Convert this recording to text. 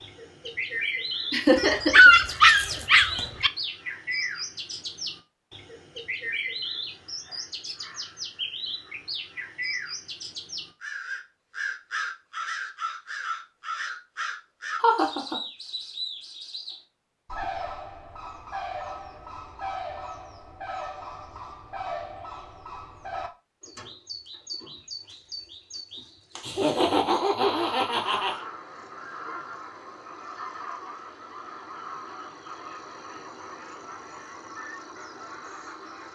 (no speech)